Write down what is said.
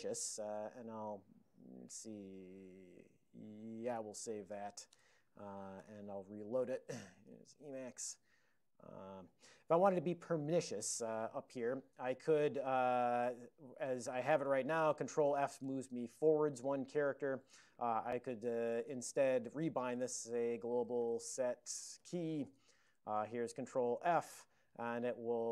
and I'll see, yeah, we'll save that, and I'll reload it. Here's Emacs. If I wanted to be pernicious up here, I could, as I have it right now, Control F moves me forwards 1 character. I could instead rebind this, say global set key. Here's Control F, and it will